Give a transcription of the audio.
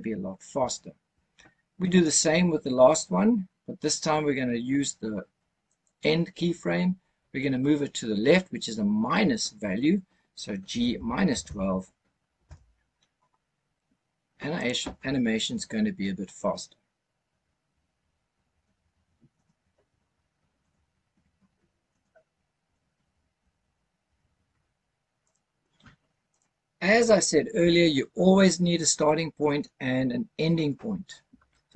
be a lot faster. We do the same with the last one, but this time we're going to use the end keyframe. We're going to move it to the left, which is a minus value, so G minus 12, and our animation is going to be a bit faster. As I said earlier, you always need a starting point and an ending point.